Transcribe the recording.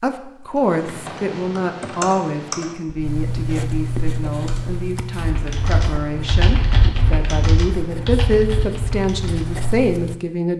Of course, it will not always be convenient to give these signals in these times of preparation, but I believe that this is substantially the same as giving a